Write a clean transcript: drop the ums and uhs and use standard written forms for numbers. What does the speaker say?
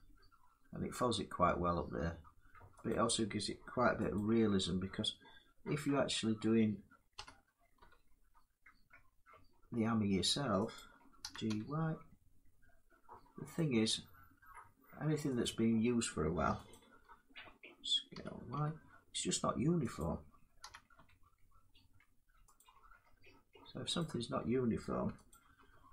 and it folds it quite well up there, but it also gives it quite a bit of realism, because if you're actually doing the hammer yourself, GY, the thing is, anything that's been used for a while, scale Y, it's just not uniform. So if something's not uniform,